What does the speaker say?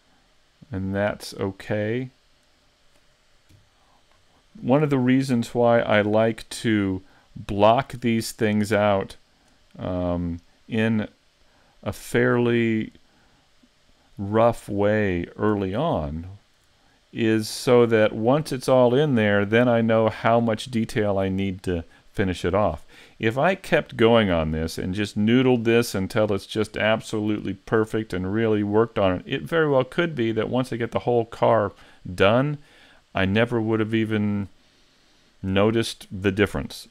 And that's okay. One of the reasons why I like to block these things out in a fairly rough way early on is so that once it's all in there, then I know how much detail I need to finish it off. If I kept going on this and just noodled this until it's just absolutely perfect and really worked on it, it very well could be that once I get the whole car done, I never would have even noticed the difference.